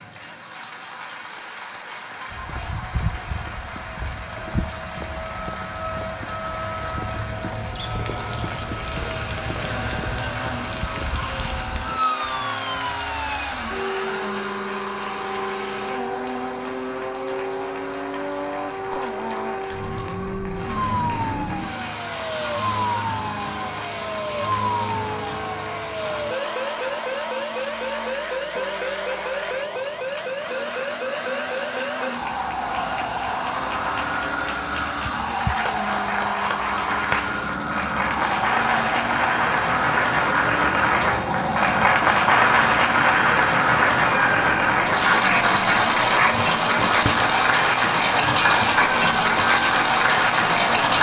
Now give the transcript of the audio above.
(no speech)